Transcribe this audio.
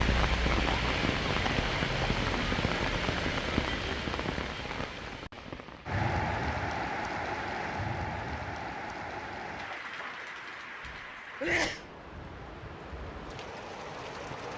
(no speech)